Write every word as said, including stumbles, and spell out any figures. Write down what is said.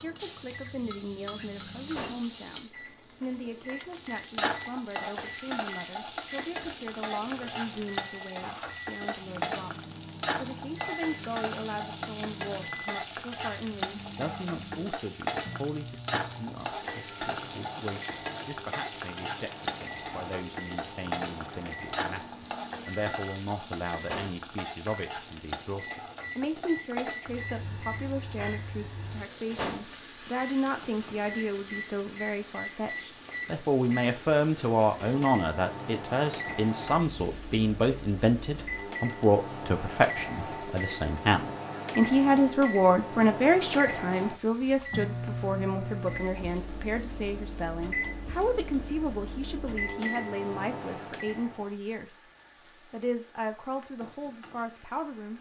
cheerful click of the knitting needles made a pleasant home sound, and in the occasional snatches of slumber that overcame her mother, Sylvia could hear the long rushing boom of the waves beyond the low top. For the Hastelbaink gully allowed the sullen wool to come up so far inland. Does he not also do this wholly to soften up his hateful waistcoat? This perhaps may be objected against by those who maintain the phonetic anatomy, and therefore will not allow that any species of it can be exhausted. It makes me curious to trace up the popular strand of truth to taxation, but I do not think the idea would be so very far-fetched. Therefore we may affirm to our own honour that it has in some sort been both invented and brought to perfection by the same hand. And he had his reward, for in a very short time Sylvia stood before him with her book in her hand, prepared to say her spelling. How was it conceivable he should believe he had lain lifeless for eight and forty years? That is, I have crawled through the holes as far as the powder room.